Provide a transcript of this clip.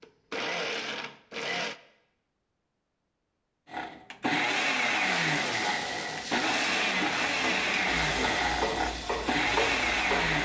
(no speech)